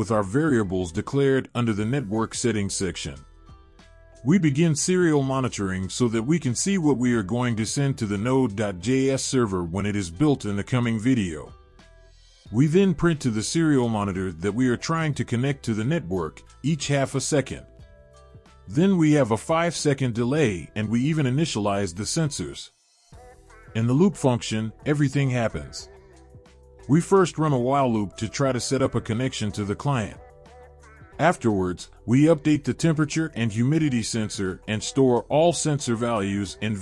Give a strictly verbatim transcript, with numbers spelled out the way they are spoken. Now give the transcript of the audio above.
with our variables declared under the Network Settings section. We begin serial monitoring so that we can see what we are going to send to the node dot J S server when it is built in the coming video. We then print to the serial monitor that we are trying to connect to the network, each half a second. Then we have a five second delay, and we even initialize the sensors. In the loop function, everything happens. We first run a while loop to try to set up a connection to the client. Afterwards, we update the temperature and humidity sensor and store all sensor values and